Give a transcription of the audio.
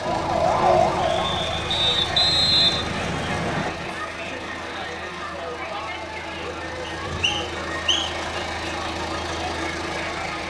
(no speech)